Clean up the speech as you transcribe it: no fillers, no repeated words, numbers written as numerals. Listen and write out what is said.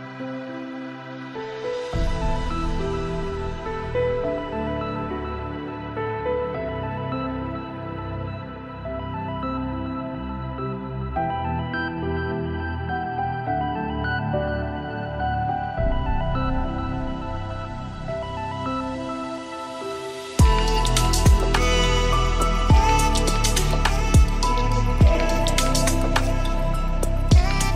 (no speech)